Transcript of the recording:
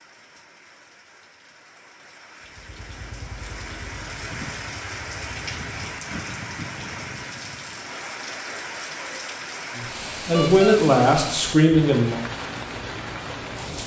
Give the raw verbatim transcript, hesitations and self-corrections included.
And when at last, screaming and